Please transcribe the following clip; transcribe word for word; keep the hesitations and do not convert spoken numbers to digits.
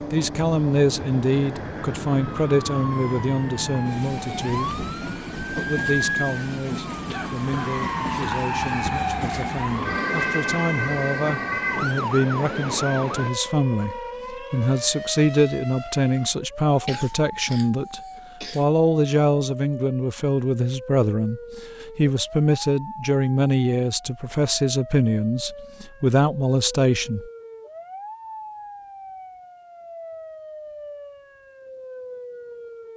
These calumnies, indeed, could find credit only with the undiscerning multitude, but with these calumnies were mingled accusations much better founded. After a time, however, he had been reconciled to his family, and had succeeded in obtaining such powerful protection that, while all the gaols of England were filled with his brethren, he was permitted during many years to profess his opinions without molestation.